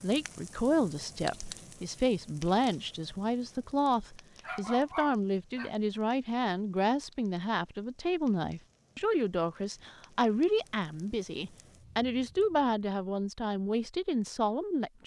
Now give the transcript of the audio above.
Lake recoiled a step, his face blanched as white as the cloth, his left arm lifted and his right hand grasping the haft of a table knife. "Assure you, Dorcas, I really am busy, and it is too bad to have one's time wasted in solemn lecture."